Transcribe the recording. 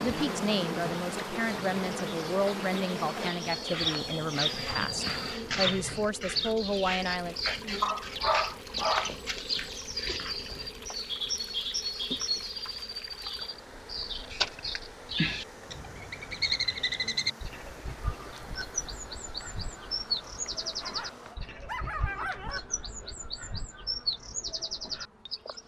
The peaks named are the most apparent remnants of a world-rending volcanic activity in the remote past, by whose force this whole Hawaiian island...